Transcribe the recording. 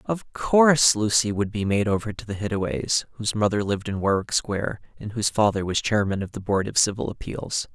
Of course Lucy would be made over to the Hittaways, whose mother lived in Warwick Square and whose father was chairman of the Board of Civil Appeals.